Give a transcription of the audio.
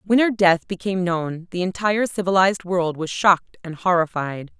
When her death became known, the entire civilized world was shocked and horrified.